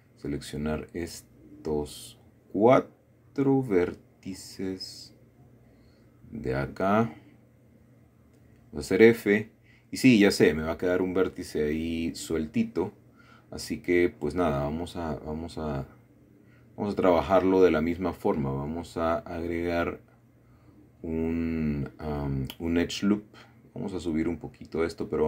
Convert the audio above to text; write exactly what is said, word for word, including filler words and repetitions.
seleccionar estos cuatro vértices de acá. Voy a hacer F. Y sí, ya sé, me va a quedar un vértice ahí sueltito. Así que, pues nada, vamos a, vamos a, vamos a trabajarlo de la misma forma. Vamos a agregar un, um, un edge loop. Vamos a subir un poquito esto, pero